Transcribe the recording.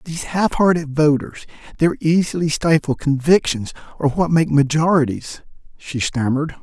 These half-hearted voters, their easily stifled convictions are what make majorities, she stammered.